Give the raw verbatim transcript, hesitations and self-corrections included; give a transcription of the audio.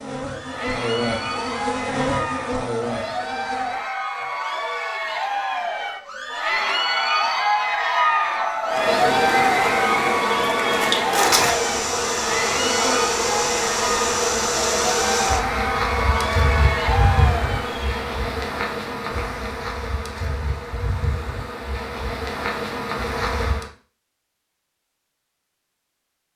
(no speech)